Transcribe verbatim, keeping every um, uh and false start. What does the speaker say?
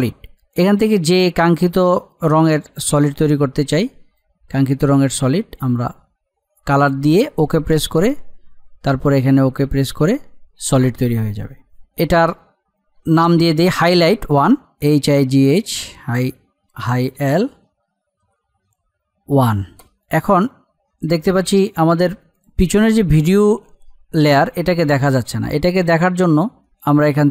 solid এখান থেকে যে কাঙ্ক্ষিত রঙের সলিড তৈরি করতে চাই কাঙ্ক্ষিত রঙের সলিড আমরা কালার দিয়ে ওকে প্রেস করে তারপরে এখানে ওকে প্রেস করে সলিড তৈরি হয়ে যাবে এটার নাম দিয়ে দেই highlight one H I G H high high L one এখন দেখতে পাচ্ছি আমাদের পিছনের যে ভিডিও লেয়ার এটাকে দেখা যাচ্ছে না এটাকে দেখার জন্য আমরা এখান